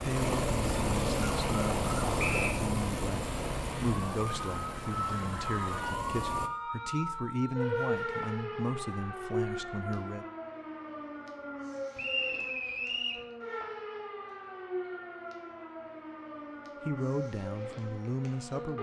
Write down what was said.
moving ghost-like through the dim interior to the kitchen. Her teeth were even and white, and most of them flashed when her red... He rode down from the luminous upper